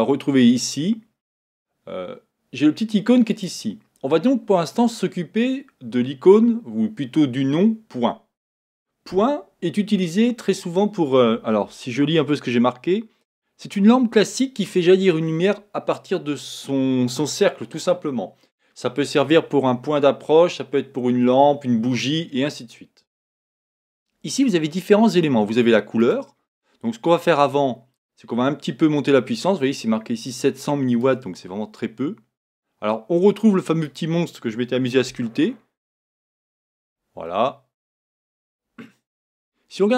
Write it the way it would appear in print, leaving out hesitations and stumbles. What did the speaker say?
retrouver ici, j'ai le petit icône qui est ici. On va donc pour l'instant s'occuper de l'icône, ou plutôt du nom point. Point est utilisé très souvent pour, alors si je lis un peu ce que j'ai marqué, c'est une lampe classique qui fait jaillir une lumière à partir de son cercle tout simplement. Ça peut servir pour un point d'approche, ça peut être pour une lampe, une bougie et ainsi de suite. Ici vous avez différents éléments, vous avez la couleur, donc ce qu'on va faire avant, c'est qu'on va un petit peu monter la puissance, vous voyez c'est marqué ici 700 mW, donc c'est vraiment très peu. Alors on retrouve le fameux petit monstre que je m'étais amusé à sculpter. Voilà. Si on regarde